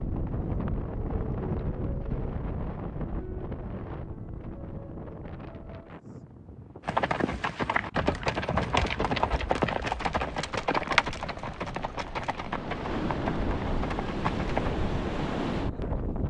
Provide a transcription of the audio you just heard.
(no speech)